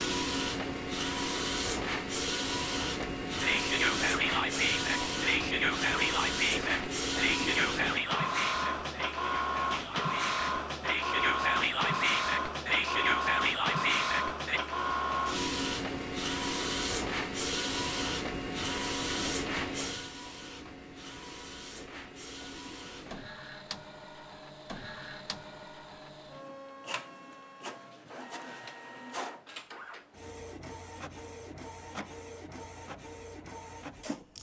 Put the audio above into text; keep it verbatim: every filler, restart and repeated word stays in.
(no speech)